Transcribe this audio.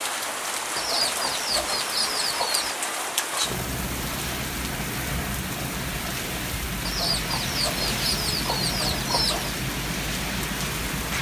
(no speech)